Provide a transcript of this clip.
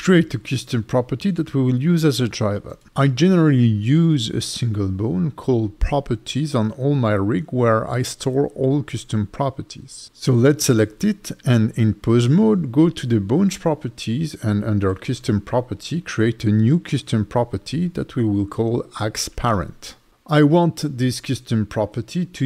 create a custom property that we will use as a driver. I generally use a single bone called properties on all my rig where I store all custom properties. So let's select it and in pose mode, go to the bones properties and under custom property, create a new custom property that we will call axe parent. I want this custom property to